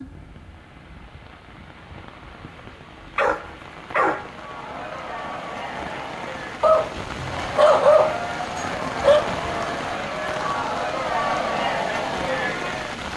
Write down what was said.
(no speech)